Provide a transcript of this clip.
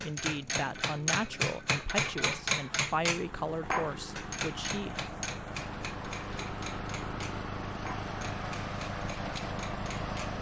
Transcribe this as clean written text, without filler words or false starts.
indeed that unnatural, impetuous, and fiery-colored horse which he